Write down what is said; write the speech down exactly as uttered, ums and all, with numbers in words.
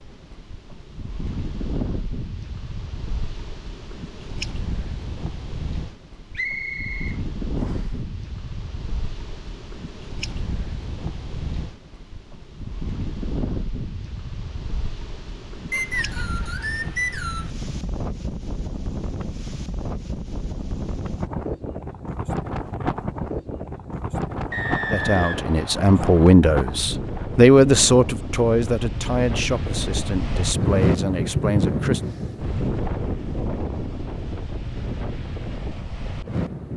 Out in its ample windows. They were the sort of toys that a tired shop assistant displays and explains at Christmas.